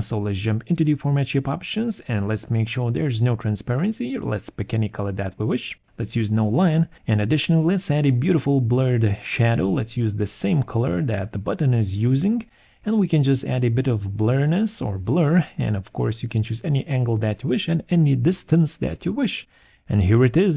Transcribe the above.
So let's jump into the format shape options and let's make sure there's no transparency. Let's pick any color that we wish. Let's use no line, and additionally let's add a beautiful blurred shadow. Let's use the same color that the button is using, and we can just add a bit of blurriness or blur, and of course you can choose any angle that you wish and any distance that you wish. And here it is.